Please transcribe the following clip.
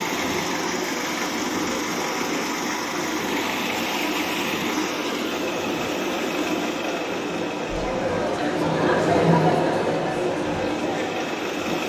(no speech)